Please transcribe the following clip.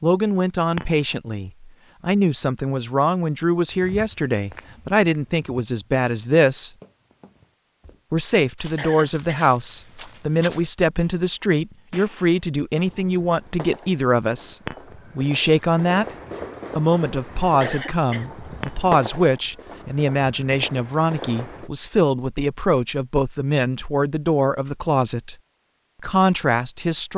Logan went on patiently. I knew something was wrong when Drew was here yesterday, but I didn't think it was as bad as this. We're safe to the doors of the house. The minute we step into the street, you're free to do anything you want to get either of us. Will you shake on that? A moment of pause had come, a pause which, in the imagination of Ronicky, was filled with the approach of both the men toward the door of the closet. Contrast his